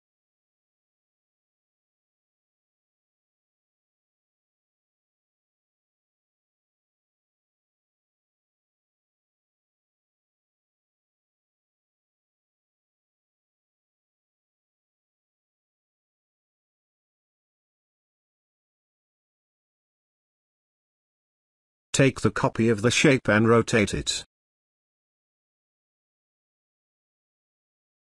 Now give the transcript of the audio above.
Take the copy of the shape and rotate it.